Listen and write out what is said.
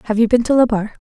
Have you been to Le Bar?